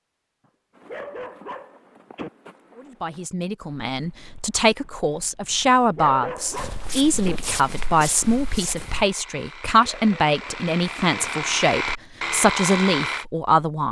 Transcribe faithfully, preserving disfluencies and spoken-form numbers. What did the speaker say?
By his medical man to take a course of shower baths, easily recovered by a small piece of pastry cut and baked in any fanciful shape, such as a leaf or otherwise.